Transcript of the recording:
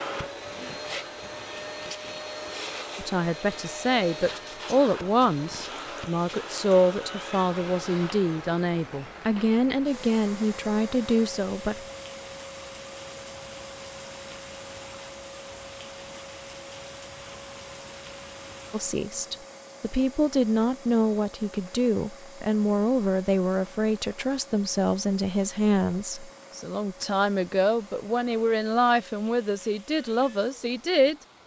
But I had better say that all at once Margaret saw that her father was indeed unable. Again and again he tried to do so, but ceased. The people did not know what he could do, and moreover they were afraid to trust themselves into his hands. It's a long time ago, but when he were in life and with us he did love us, he did.